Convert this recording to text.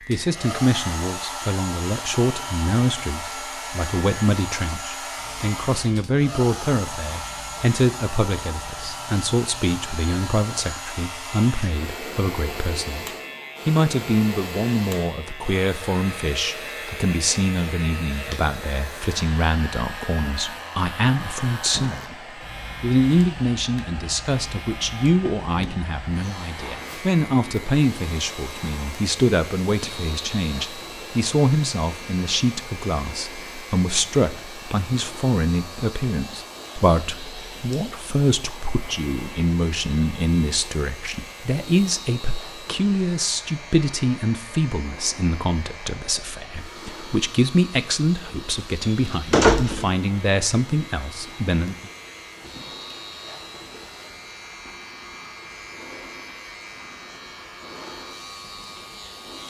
The Assistant Commissioner walks along the short and narrow street like a wet muddy trench, then crossing a very broad thoroughfare, entered a public edifice and sought speech with a young private secretary, unpaid, of a great personage. He might have been but one more of the queer foreign fish that can be seen of an evening about there, flitting round the dark corners. I am afraid so, with an indignation and disgust of which you or I can have no idea. When, after paying for his short meal, he stood up and waited for his change, he saw himself in the sheet of glass and was struck by his foreign appearance. But what first put you in motion in this direction? There is a peculiar stupidity and feebleness in the conduct of this affair, which gives me excellent hopes of getting behind it and finding there something else than an